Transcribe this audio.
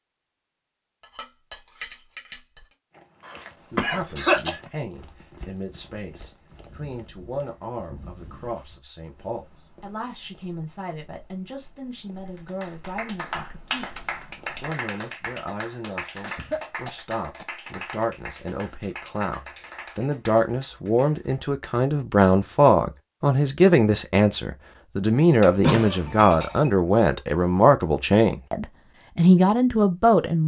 who happens to be hanging in mid-space, clinging to one arm of the cross of St. Paul's. At last she came in sight of it, and just then she met a girl driving a flock of geese. For a moment their eyes and nostrils were stopped with darkness and opaque cloud. Then the darkness warmed into a kind of brown fog. On his giving this answer, the demeanour of the image of God underwent a remarkable change. And he got into a boat and